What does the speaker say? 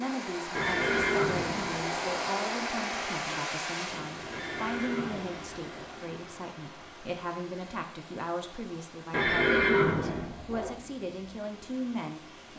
None of these have access to brain, means they all intend to think about the same time, finding the innate state of great excitement, it having been attacked a few hours previously by a party of hunters, who had succeeded in killing 2 men